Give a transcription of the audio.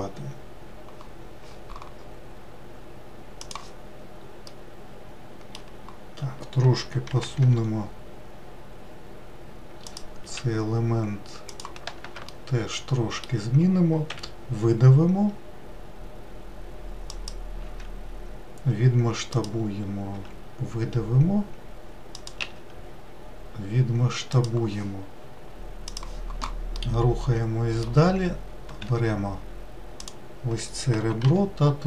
आते हैं। Так, трошки посунемо цей елемент, теж трошки змінимо, видавимо, відмасштабуємо, видавимо, відмасштабуємо. Рухаємось далі, беремо ось це ребро та